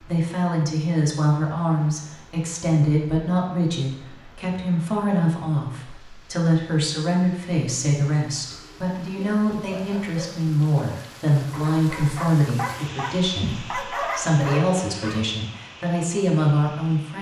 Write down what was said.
They fell into his while her arms, extended but not rigid, kept him far enough off to let her surrendered face say the rest. But do you know, they interest me more than the blind conformity to tradition, somebody else's tradition, that I see among our own friends.